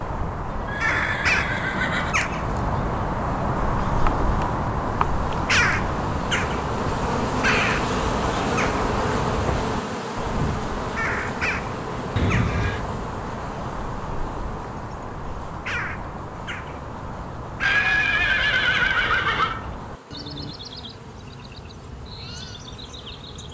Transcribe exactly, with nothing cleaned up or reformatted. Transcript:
(no speech)